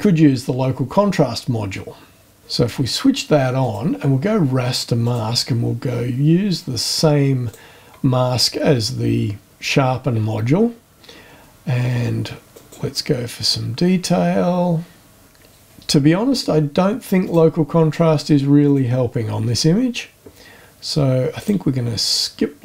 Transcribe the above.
could use the local contrast module. So if we switch that on, and we'll go raster mask, and we'll go use the same mask as the sharpen module, and let's go for some detail. To be honest, I don't think local contrast is really helping on this image, so I think we're going to skip